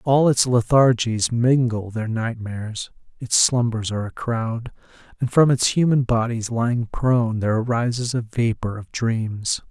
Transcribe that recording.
All its lethargies mingle their nightmares, its slumbers are a crowd, and from its human bodies lying prone there arises a vapor of dreams.